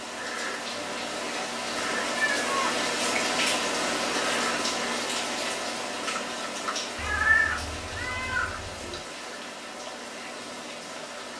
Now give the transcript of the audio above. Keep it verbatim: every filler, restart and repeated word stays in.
(no speech)